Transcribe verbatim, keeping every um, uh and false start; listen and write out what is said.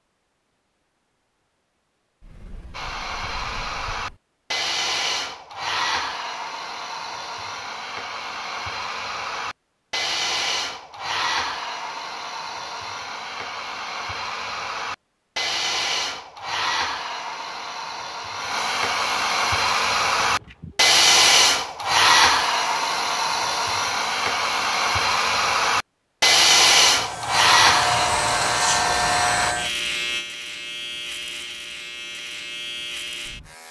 (no speech)